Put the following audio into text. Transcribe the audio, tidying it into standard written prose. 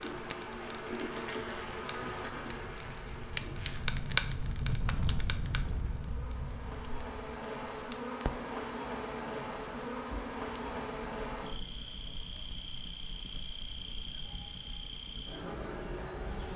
(no speech)